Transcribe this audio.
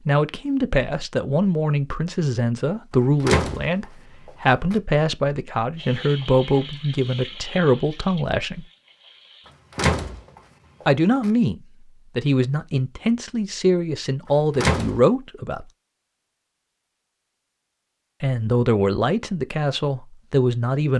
Now it came to pass that one morning Princess Zenza, the ruler of the land, happened to pass by the cottage and heard Bobo being given a terrible tongue lashing. I do not mean that he was not intensely serious in all that he wrote about. And though there were lights in the castle, there was not even